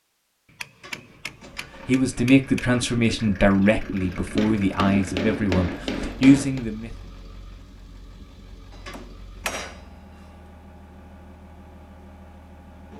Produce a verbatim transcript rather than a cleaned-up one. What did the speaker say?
He was to make the transformation directly before the eyes of everyone, using the myth.